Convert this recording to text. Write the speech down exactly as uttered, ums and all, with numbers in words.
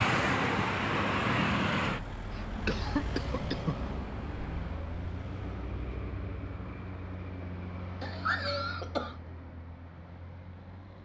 (no speech)